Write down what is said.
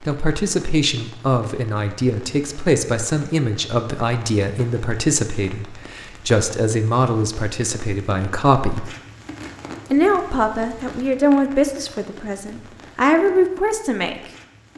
The participation of an idea takes place by some image of the idea in the participator, just as a model is participated by a copy. And now, Papa, that we are done with business for the present, I have a request to make.